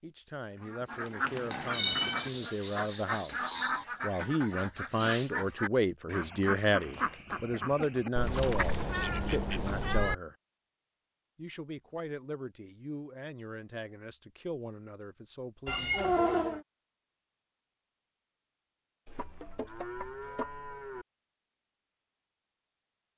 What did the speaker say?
Each time he left her in the care of Thomas as soon as they were out of the house, while he went to find or to wait for his dear Hattie. But his mother did not know all this. Kit did not tell her. You shall be quite at liberty, you and your antagonist, to kill one another if it so pleases you.